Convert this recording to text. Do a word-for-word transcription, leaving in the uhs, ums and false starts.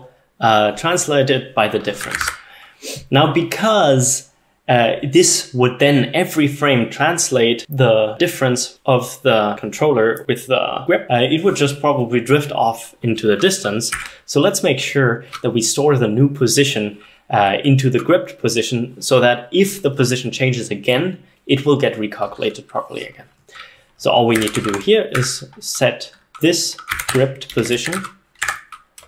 uh, translated by the difference. Now, because uh, this would then every frame translate the difference of the controller with the grip, uh, it would just probably drift off into the distance. So let's make sure that we store the new position uh, into the gripped position so that if the position changes again, it will get recalculated properly again. So all we need to do here is set this gripped position